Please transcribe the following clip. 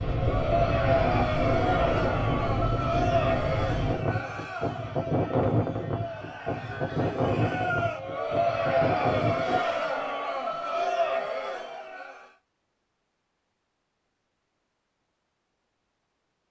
(no speech)